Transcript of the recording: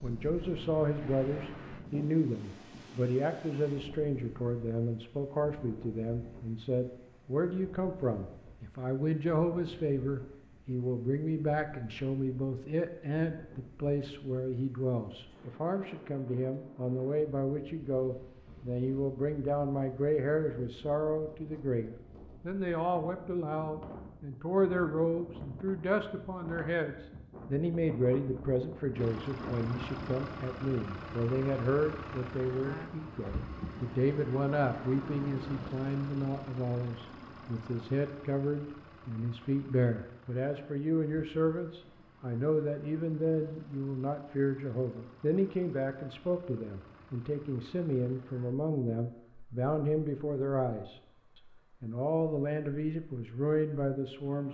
When Joseph saw his brothers, he knew them, but he acted as a stranger toward them and spoke harshly to them and said, "Where do you come from? If I win Jehovah's favor, he will bring me back and show me both it and the place where he dwells. If harm should come to him on the way by which you go, then he will bring down my gray hairs with sorrow to the grave." Then they all wept aloud and tore their robes and threw dust upon their heads. Then he made ready the present for Joseph when he should come at noon, for they had heard that they were to eat there. But David went up, weeping as he climbed the Mount of Olives, with his head covered and his feet bare. "But as for you and your servants, I know that even then you will not fear Jehovah." Then he came back and spoke to them, and taking Simeon from among them, bound him before their eyes. And all the land of Egypt was ruined by the swarms